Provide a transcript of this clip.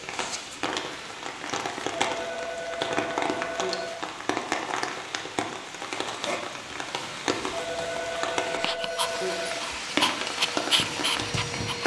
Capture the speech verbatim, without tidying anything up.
(no speech)